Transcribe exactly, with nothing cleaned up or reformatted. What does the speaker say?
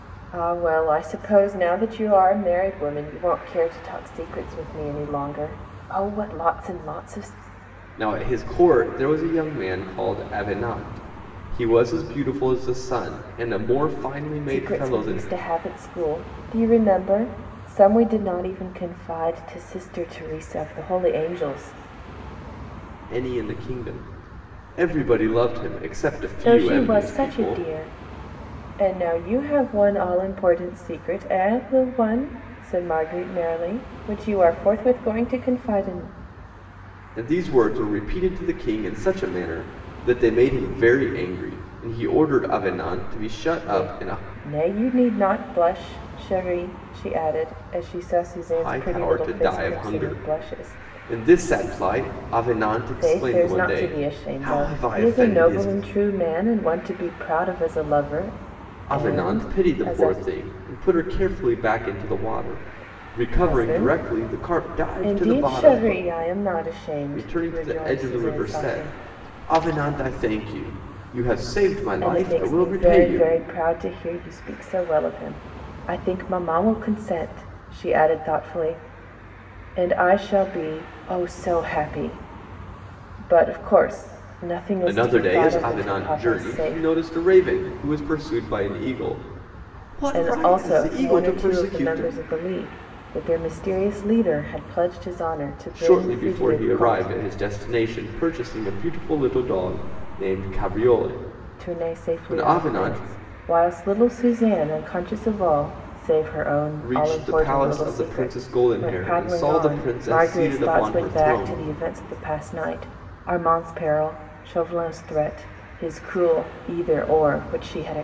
Ah, well, I suppose now that you are a married woman, you won't care to talk secrets with me any longer. Oh, what lots and lots of... Now at his court there was a young man called Avenant. He was as beautiful as the sun, and a more finely made secrets fellow than... Secrets we used to have at school. Do you remember? Some we did not even confide to Sister Teresa of the Holy Angels. Any in the kingdom. Everybody loved him, except a few enemies. Though she was such people. a dear. And now you have one all-important secret, eh, little one? Said Marguerite merrily, which you are forthwith going to confide in. And these words were repeated to the king in such a manner that they made him very angry, and he ordered Avenant to be shut up in a... Nay, you need not blush, chérie, she added, as she saw Suzanne's pretty little face crimson with blushes. In this sad plight, Avenant exclaimed Faith, one day, to be ashamed How of. have I he is a noble his... and true man, and one to be proud of as a lover. Avenant pitied the poor thing, and put her carefully back into the water. Recovering Husband? directly, the carp dived Indeed, to the bottom. Indeed, chérie, I am not ashamed. Returning to the edge of the river, said, Avenant, I thank you. You have saved my and life, I will repay very, you. I am very proud to hear you speak so well of him. I think Mamma will consent, she added thoughtfully. And I shall be, oh, so happy. But, of course, nothing is Another day, as Avenant journeyed, he noticed a raven who was pursued by an eagle. What and right also is the eagle one or to two of the members him? of the League, that their mysterious leader had pledged his honor to bring Shortly before he arrived at his destination, purchasing a beautiful little dog named Cabriole. Tournay safely when Avenant, whilst little Suzanne, unconscious of all, save her own reached the palace of the Princess Goldenhair and saw the princess Marguerite's seated upon her throne. Marguerite's thoughts went back to the events of the past night. Armand's peril, Chauvelin's threat, his cruel either-or, which she had